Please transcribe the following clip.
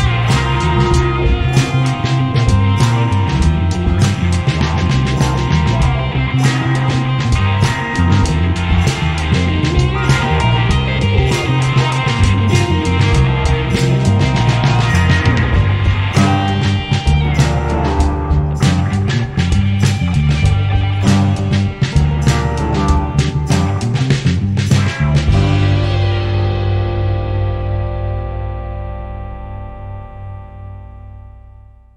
(no speech)